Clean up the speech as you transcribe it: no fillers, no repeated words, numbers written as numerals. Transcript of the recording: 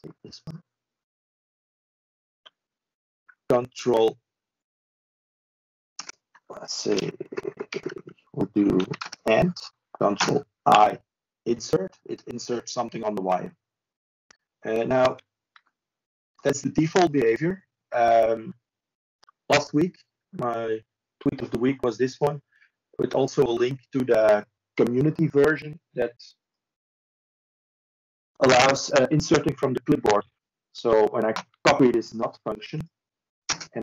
take this one. Control. Let's say we'll do and Control I insert. It inserts something on the wire. Now that's the default behavior. Last week, my tweet of the week was this one, with also a link to the community version that allows inserting from the clipboard. So when I copy this not function and